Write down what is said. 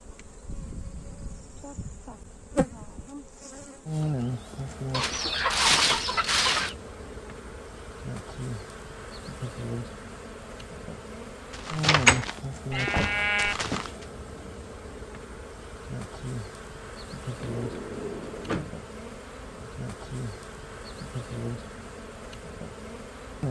(no speech)